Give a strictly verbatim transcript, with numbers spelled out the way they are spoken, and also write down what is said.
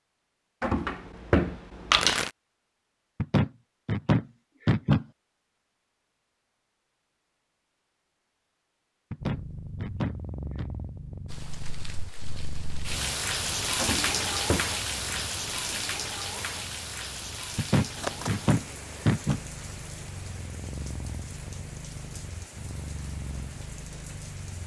(no speech)